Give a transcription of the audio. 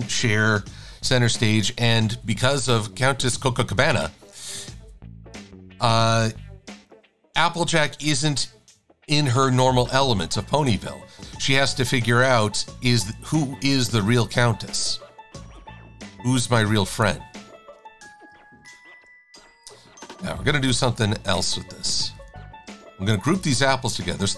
share center stage, and because of Countess Copacabana, Applejack isn't in her normal element of Ponyville. She has to figure out who is the real Countess. Who's my real friend? Now we're going to do something else with this. I'm going to group these apples together.